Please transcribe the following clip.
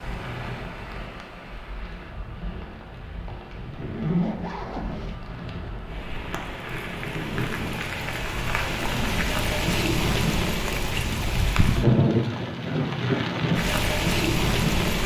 (no speech)